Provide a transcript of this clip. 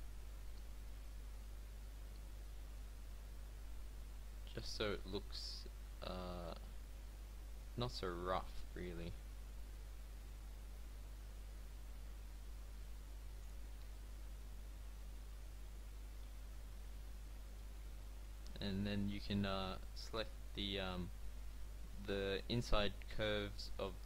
just so it looks not so rough really. And then you can select the inside curves of